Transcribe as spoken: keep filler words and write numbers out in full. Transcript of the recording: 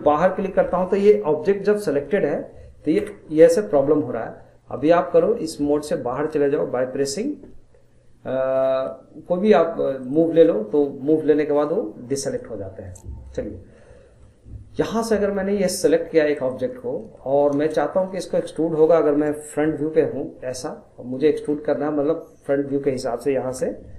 बाहर क्लिक करता हूं तो ये ऑब्जेक्ट जब सिलेक्टेड है तो ये ये ऐसे प्रॉब्लम हो रहा है। अभी आप करो इस मोड से बाहर चले जाओ बाय प्रेसिंग, कोई भी आप मूव ले लो तो मूव लेने के बाद वो डिसेलेक्ट हो जाते हैं। चलिए यहां से अगर मैंने ये सेलेक्ट किया एक ऑब्जेक्ट को और मैं चाहता हूं कि इसको एक्सट्रूड होगा, अगर मैं फ्रंट व्यू पे हूं ऐसा मुझे एक्सट्रूड करना है, मतलब फ्रंट व्यू के हिसाब से यहां से